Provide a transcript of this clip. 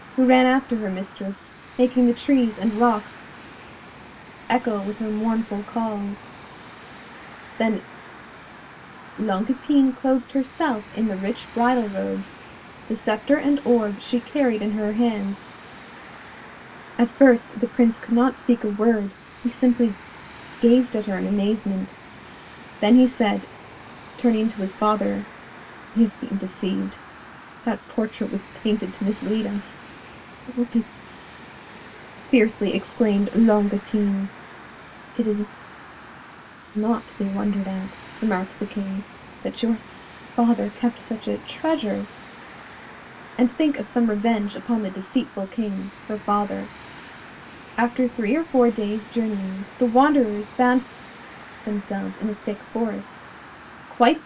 who ran after her mistress, making the trees and rocks echo with her mournful calls. Then Longue Epine clothed herself in the rich bridal robes. The sceptre and orb she carried in her hands. At first the prince could not speak a word. He simply gazed at her in amazement. Then he said, turning to his father, "We have been deceived. That portrait was painted to mislead us." Fiercely exclaimed Longue Epine. "It is not to be wondered at," remarked the king, "that your father kept such a treasure. And think of some revenge upon the deceitful king, her father." After 3 or 4 days' journeying, the wanderers found themselves in a thick forest. Quite